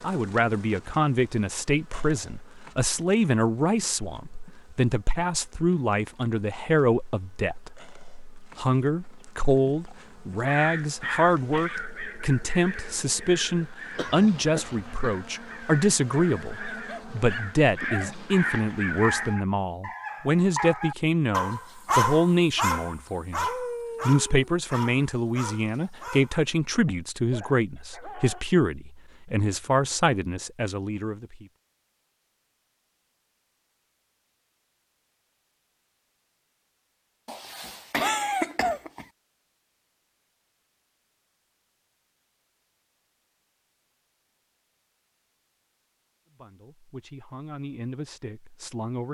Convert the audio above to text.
I would rather be a convict in a state prison, a slave in a rice swamp, than to pass through life under the harrow of debt. Hunger, cold, rags, hard work, contempt, suspicion, unjust reproach are disagreeable, but debt is infinitely worse than them all. When his death became known, the whole nation mourned for him. Newspapers from Maine to Louisiana gave touching tributes to his greatness, his purity, and his far-sightedness as a leader of the people. The bundle, which he hung on the end of a stick slung over